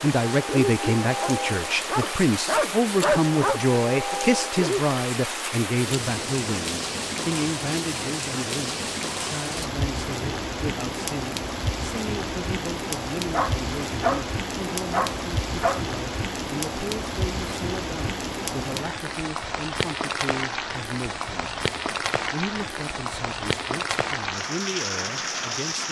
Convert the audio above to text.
and directly they came back from church, the prince, overcome with joy, kissed his bride and gave her back her wings, singing bandages and rings, child and spirit without sin, singing for the both of women and children, and your masters to sing, and the first day you sing about, with alacrity and quantity of milk. When he looked up and saw his great cloud in the air against